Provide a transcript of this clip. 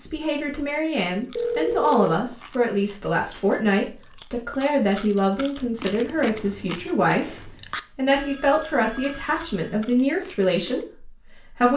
behavior to Marianne, and to all of us, for at least the last fortnight, declared that he loved and considered her as his future wife, and that he felt for us the attachment of the nearest relation?